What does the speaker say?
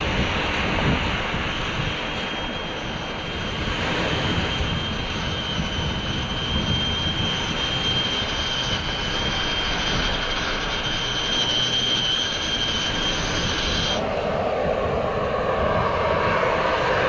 (no speech)